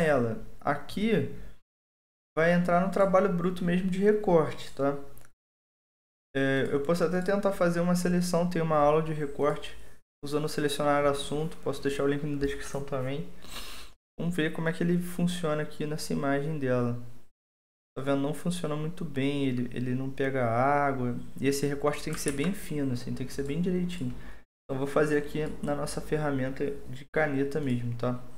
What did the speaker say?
ela. Aqui vai entrar no trabalho bruto mesmo de recorte, tá? Eu posso até tentar fazer uma seleção, tem uma aula de recorte usando selecionar assunto, posso deixar o link na descrição também. Vamos ver como é que ele funciona aqui nessa imagem dela. Tá vendo? Não funciona muito bem, ele não pega água. E esse recorte tem que ser bem fino, assim, tem que ser bem direitinho. Então vou fazer aqui na nossa ferramenta de caneta mesmo, tá?